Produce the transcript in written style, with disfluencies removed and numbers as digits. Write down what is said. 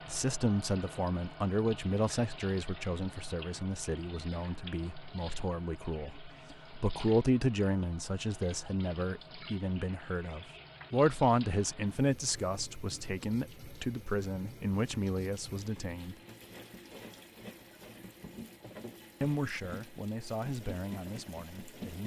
system, said the foreman, under which Middlesex juries were chosen for service in the city was known to be most horribly cruel. But cruelty to jurymen such as this had never even been heard of. Lord Fawn, to his infinite disgust, was taken to the prison in which Mealyus was detained. Him were sure, when they saw his bearing on this morning, that he